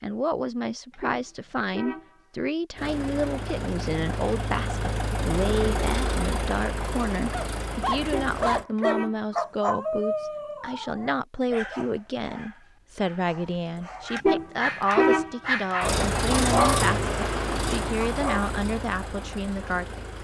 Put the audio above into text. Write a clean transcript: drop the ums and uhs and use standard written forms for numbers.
And what was my surprise to find 3 tiny little kittens in an old basket, way back in the dark corner. If you do not let the Mama Mouse go, Boots, I shall not play with you again, said Raggedy Ann. She picked up all the sticky dolls and putting them in the basket, she carried them out under the apple tree in the garden.